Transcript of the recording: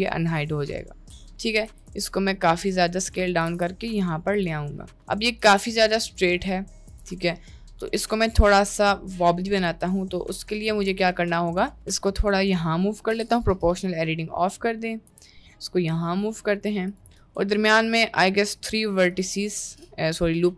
ये अनहाइड हो जाएगा। ठीक है, इसको मैं काफ़ी ज़्यादा स्केल डाउन करके यहाँ पर ले आऊँगा। अब ये काफ़ी ज़्यादा स्ट्रेट है। ठीक है, तो इसको मैं थोड़ा सा वॉबली बनाता हूँ। तो उसके लिए मुझे क्या करना होगा, इसको थोड़ा यहाँ मूव कर लेता हूँ, प्रोपोर्शनल एडिटिंग ऑफ कर दें, इसको यहाँ मूव करते हैं और दरमियान में आई गेस 3 वर्टिसेस लूप